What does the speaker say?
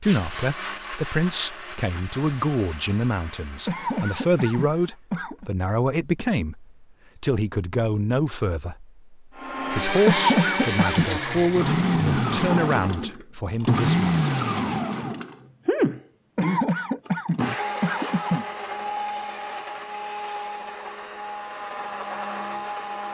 Soon after, the Prince came to a gorge in the mountains, and the further he rode, the narrower it became, till he could go no further. His horse could neither go forward nor turn around for him to dismount.